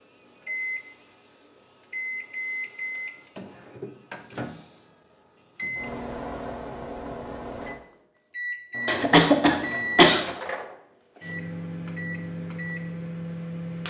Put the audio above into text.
(no speech)